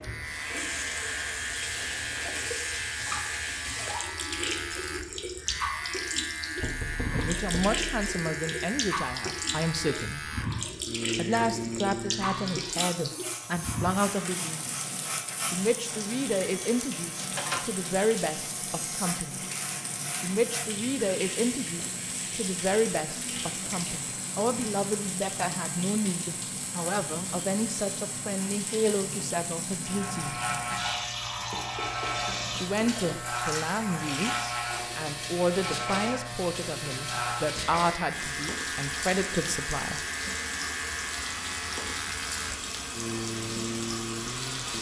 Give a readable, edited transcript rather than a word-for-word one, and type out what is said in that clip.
You are much handsomer than any witch I have, I am certain. At last he clapped his hat on his head and flung out of the room, in which the reader is introduced to the very best of company. Our beloved Rebecca had no need, however, of any such a friendly halo to set off her beauty. She went to Landry's and ordered the finest portrait of him that art had to do and credit could supply.